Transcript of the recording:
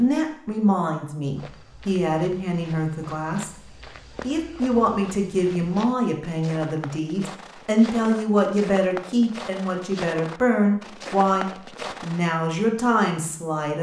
And that reminds me, he added, handing her the glass, if you want me to give you my opinion of them deeds and tell you what you better keep and what you better burn, why, now's your time, Slider.